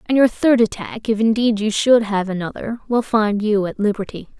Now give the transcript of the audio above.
And your third attack, if indeed you should have another, will find you at liberty.